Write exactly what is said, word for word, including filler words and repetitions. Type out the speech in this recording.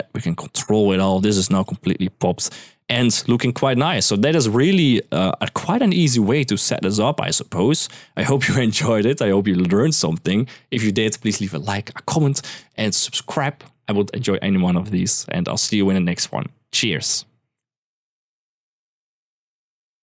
we can control it all. This is now completely popped and looking quite nice. So that is really uh, a, quite an easy way to set this up, I suppose. I hope you enjoyed it. I hope you learned something. If you did, please leave a like, a comment, and subscribe. I would enjoy any one of these, and I'll see you in the next one. Cheers.